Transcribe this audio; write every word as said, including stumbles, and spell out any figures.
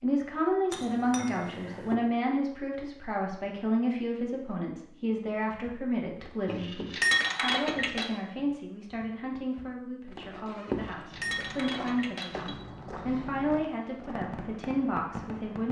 It is commonly said among the gauchos that when a man has proved his prowess by killing a few of his opponents, he is thereafter permitted to live in peace. Now that had taken our fancy, we started hunting for a blue pitcher all over the house. Couldn't find such a thing. And finally had to put up with a tin box with a wooden